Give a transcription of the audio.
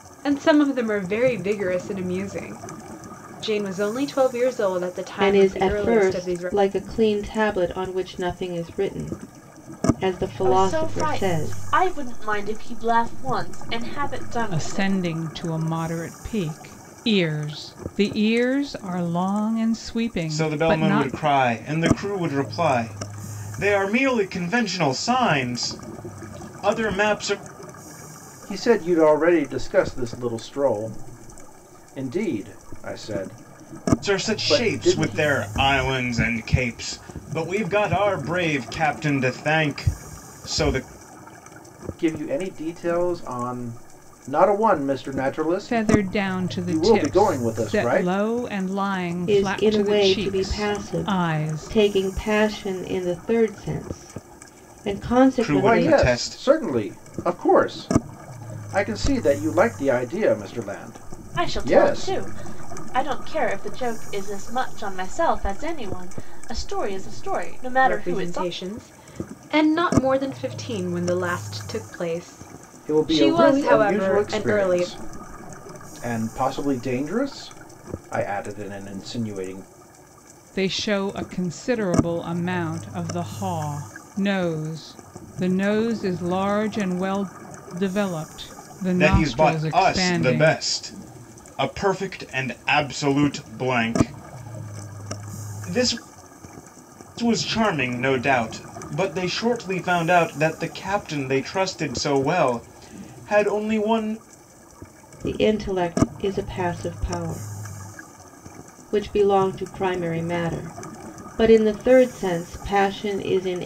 And some of them are very vigorous and amusing. Jane was only 12 years old at the time and is at first like a clean tablet on which nothing is written, as the philosopher says. I wouldn't mind if he'd laugh once and have it done. Ascending to a moderate peak. Ears. The ears are long and sweeping. So the bellman would cry, and the crew would reply, "They are merely conventional signs. Other maps are..." He said you'd already discussed this little stroll. Indeed, I said. There are such shapes with their islands and capes, but we've got our brave captain to thank. So the... Give you any details on... Not a one, Mr. Naturalist. Feathered down to the tips. You will be going with us, right? Low and lying flat to the cheeks. Is in a way to be passive. Eyes. Taking passion in the third sense. And consequently... Why, yes, certainly. Of course. I can see that you like the idea, Mr. Land. I shall tell him too. I don't care if the joke is as much on myself as anyone. A story is a story, no matter who it's on. And not more than 15 when the last took place. It will be a really unusual experience. And possibly dangerous? I added in an insinuating... They show a considerable amount of the haw. Nose. The nose is large and well developed. The that he's bought expanding. Us the best. A perfect and absolute blank. This was charming, no doubt, but they shortly found out that the captain they trusted so well had only one... The intellect is a passive power, which belongs to primary matter. But in the third sense, passion is in